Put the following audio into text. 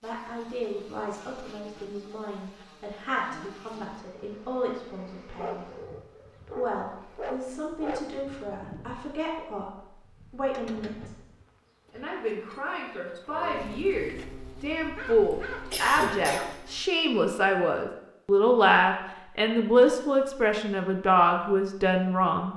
That idea would rise uppermost in his mind and had to be combated in all its forms of pain. Well, there's something to do for her. I forget what. Wait a minute. And I've been crying for 5 years. Damn fool, abject, shameless I was. Little laugh, and the blissful expression of a dog who has done wrong.